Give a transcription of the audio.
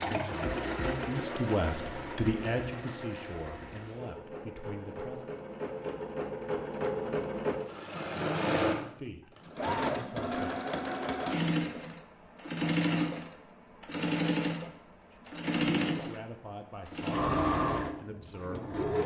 Turn east to west to the edge of the seashore and left between the present feet and southwest. Ratified by Southwest and observed